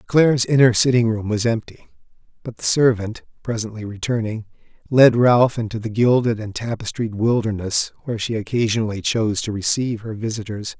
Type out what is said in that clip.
Claire's inner sitting room was empty, but the servant, presently returning, led Ralph into the gilded and tapestried wilderness where she occasionally chose to receive her visitors.